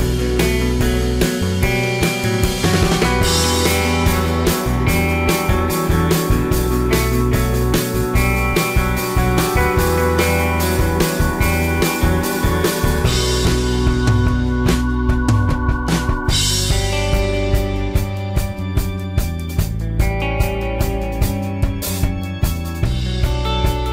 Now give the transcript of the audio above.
(no speech)